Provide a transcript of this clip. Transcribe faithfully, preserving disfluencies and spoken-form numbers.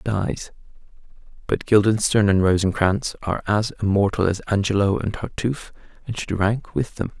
dies. But Guildenstern and Rosencrantz are as immortal as Angelo and Tartuffe, and should rank with them.